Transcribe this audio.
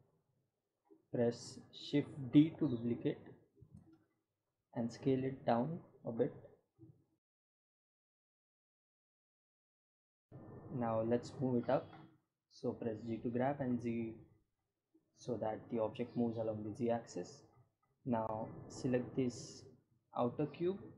Press Shift D to duplicate and scale it down a bit. Now let's move it up. So press G to grab and Z so that the object moves along the Z axis. Now select this outer cube